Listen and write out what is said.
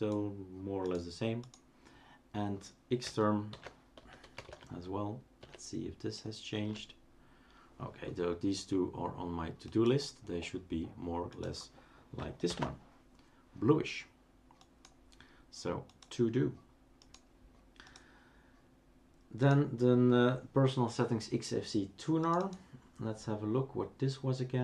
so more or less the same. And Xterm as well. Let's see if this has changed. Okay, these two are on my to-do list. They should be more or less like this one, bluish. So to do. Then personal settings XFC tuner. Let's have a look what this was again.